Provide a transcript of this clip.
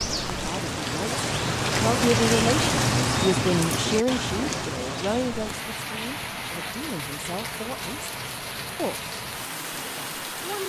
Healthy relations with been sharing shoes today, going against the stream, redeeming himself for instance. 4.